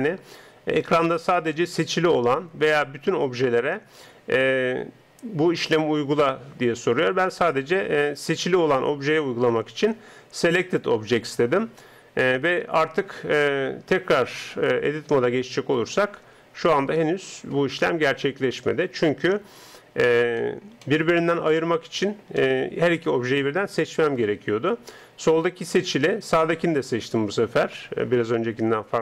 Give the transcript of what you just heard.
Ekranda sadece seçili olan veya bütün objelere bu işlemi uygula diye soruyor. Ben sadece seçili olan objeye uygulamak için Selected Objects dedim. Ve artık tekrar Edit moda geçecek olursak şu anda henüz bu işlem gerçekleşmedi. Çünkü birbirinden ayırmak için her iki objeyi birden seçmem gerekiyordu. Soldaki seçili, sağdakini de seçtim bu sefer. Biraz öncekinden farklı.